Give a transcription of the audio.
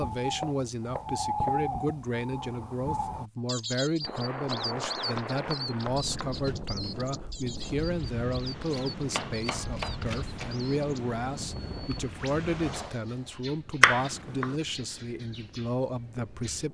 elevation was enough to secure a good drainage and a growth of more varied herb and bush than that of the moss-covered tundra, with here and there a little open space of turf and real grass, which afforded its tenants room to bask deliciously in the glow of the precipitated